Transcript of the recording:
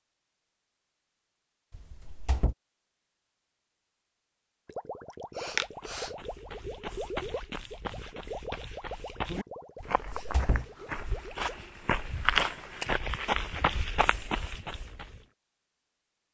(no speech)